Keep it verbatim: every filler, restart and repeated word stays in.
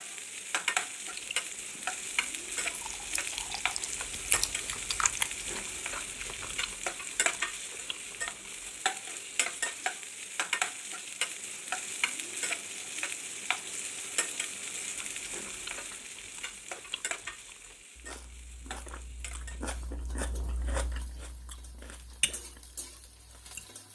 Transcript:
(no speech)